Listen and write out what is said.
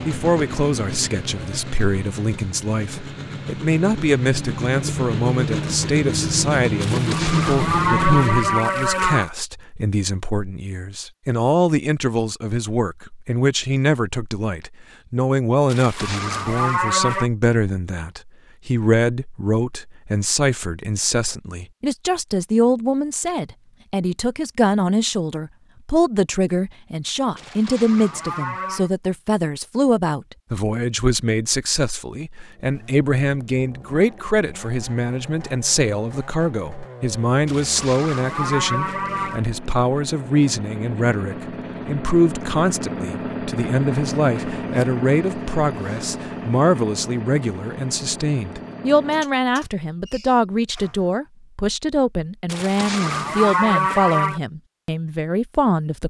Before we close our sketch of this period of Lincoln's life, it may not be amiss to glance for a moment at the state of society among the people with whom his lot was cast in these important years. In all the intervals of his work, in which he never took delight, knowing well enough that he was born for something better than that, he read, wrote, and ciphered incessantly. It is just as the old woman said, and he took his gun on his shoulder, pulled the trigger, and shot into the midst of them, so that their feathers flew about. The voyage was made successfully, and Abraham gained great credit for his management and sale of the cargo. His mind was slow in acquisition, and his powers of reasoning and rhetoric improved constantly to the end of his life at a rate of progress marvelously regular and sustained. The old man ran after him, but the dog reached a door, pushed it open, and ran in, the old man following him. Became very fond of the